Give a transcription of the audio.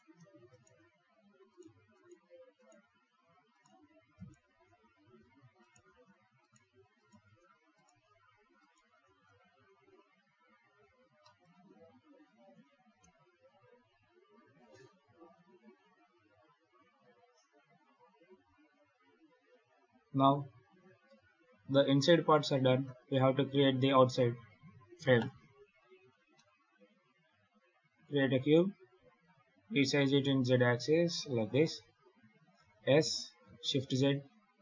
Now the inside parts are done. We have to create the outside frame. Create a cube, resize it in Z axis like this, S, Shift Z,